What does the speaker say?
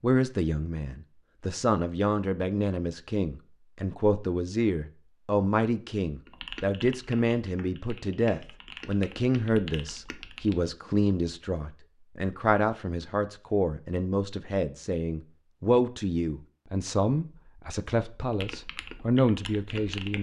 Where is the young man, the son of yonder magnanimous king? And quoth the Wazir, O mighty king, thou didst command him be put to death. When the king heard this, he was clean distraught, and cried out from his heart's core and in most of head, saying, Woe to you! And some, as a cleft palate, are known to be occasionally